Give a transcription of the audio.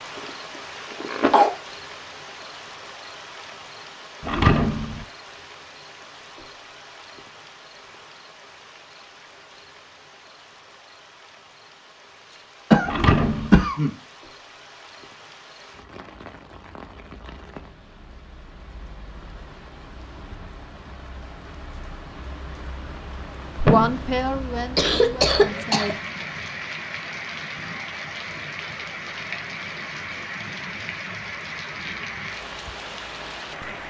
One pair went to the western side.